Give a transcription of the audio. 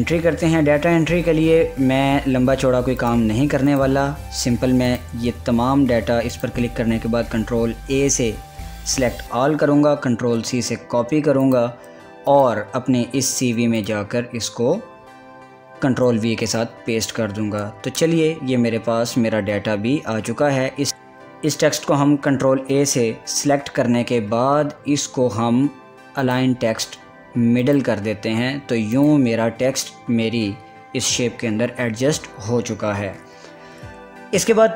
Entry करते हैं। Data entry के लिए मैं लंबा चौड़ा कोई काम नहीं करने वाला, सिंपल मैं ये तमाम डाटा इस पर क्लिक करने के बाद कंट्रोल A से सिलेक्ट ऑल करूँगा, कंट्रोल C से कॉपी करूँगा और अपने इस CV में जाकर इसको कंट्रोल V के साथ पेस्ट कर दूँगा। तो चलिए ये मेरे पास मेरा डाटा भी आ चुका है। इस टेक्स्ट को हम कंट्रोल A से सिलेक्ट करने के बाद इसको हम अलाइन टेक्स्ट मिडल कर देते हैं। तो यूँ मेरा टेक्स्ट मेरी इस शेप के अंदर एडजस्ट हो चुका है। इसके बाद